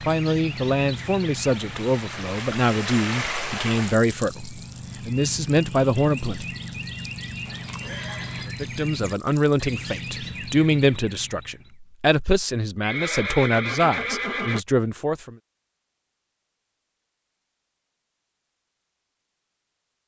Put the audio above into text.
Finally, the land formerly subject to overflow, but now redeemed, became very fertile. And this is meant by the Horn of Plenty. The victims of an unrelenting fate, dooming them to destruction. Oedipus, in his madness, had torn out his eyes, and was driven forth from